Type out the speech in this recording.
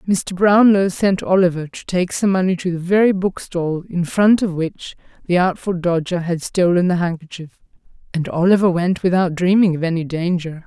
Mr. Brownlow sent Oliver to take some money to the very bookstall in front of which the Artful Dodger had stolen the handkerchief, and Oliver went without dreaming of any danger.